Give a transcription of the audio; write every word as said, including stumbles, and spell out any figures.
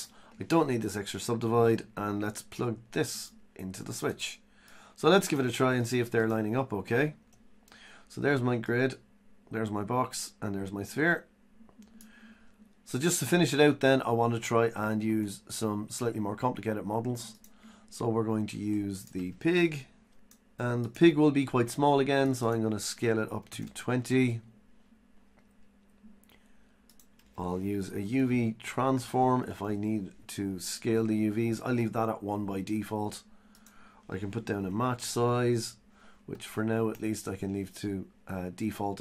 I don't need this extra subdivide, and let's plug this into the switch. So let's give it a try and see if they're lining up okay. So there's my grid, there's my box, and there's my sphere. So just to finish it out then, I want to try and use some slightly more complicated models. So we're going to use the pig, and the pig will be quite small again, so I'm going to scale it up to twenty. I'll use a U V transform if I need to scale the U Vs. I leave that at one by default. I can put down a match size, which for now at least I can leave to uh, default